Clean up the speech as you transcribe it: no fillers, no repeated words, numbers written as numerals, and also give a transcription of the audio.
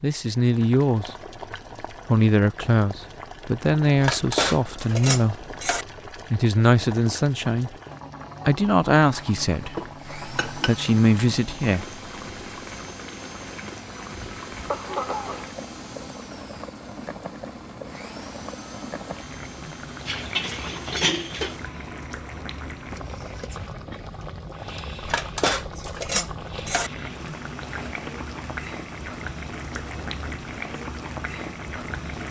This is nearly yours. Only there are clouds, but then they are so soft and mellow. It is nicer than sunshine. I do not ask, he said, that she may visit here.